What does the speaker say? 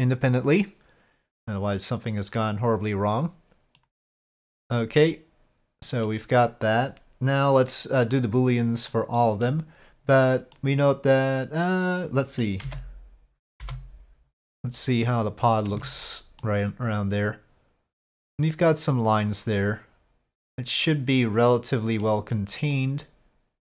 independently. Otherwise something has gone horribly wrong. Okay, so we've got that. Now let's do the booleans for all of them. But we note that, let's see. Let's see how the pod looks right around there. We've got some lines there. It should be relatively well contained.